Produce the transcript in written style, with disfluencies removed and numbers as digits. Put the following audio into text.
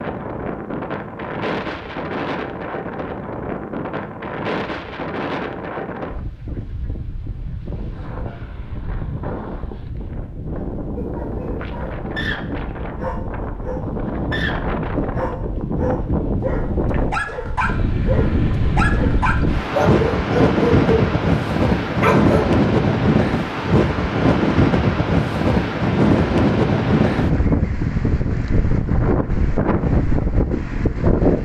(no speech)